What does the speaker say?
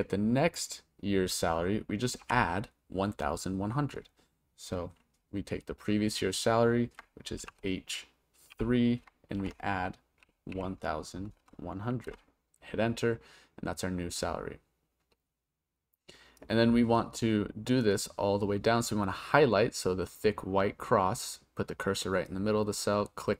At the next year's salary, we just add 1,100. So we take the previous year's salary, which is H3, and we add 1,100. Hit enter, and that's our new salary. And then we want to do this all the way down. So we want to highlight, so the thick white cross, put the cursor right in the middle of the cell, click